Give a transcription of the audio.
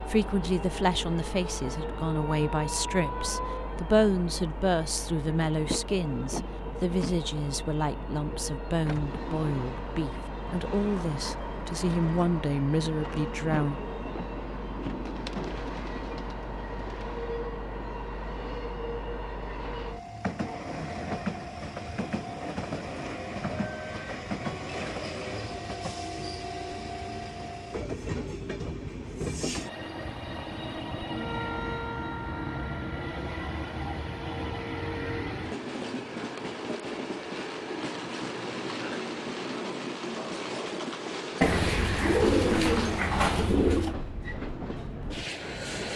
Frequently the flesh on the faces had gone away by strips. The bones had burst through the mellow skins. The visages were like lumps of boned, boiled beef. And all this to see him one day miserably drown.